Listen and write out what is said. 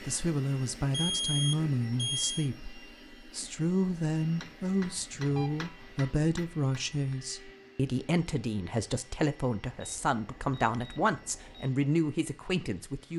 The Swiveller was by that time murmuring in his sleep, "Strew then, oh strew, a bed of rushes." Lady Enterdean has just telephoned to her son to come down at once and renew his acquaintance with you.